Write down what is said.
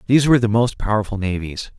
These were the most powerful navies.